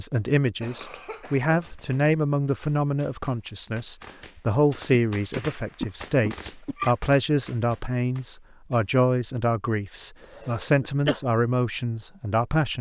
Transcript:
concepts and images, we have, to name among the phenomena of consciousness, the whole series of affective states, our pleasures and our pains, our joys and our griefs, our sentiments, our emotions, and our passions.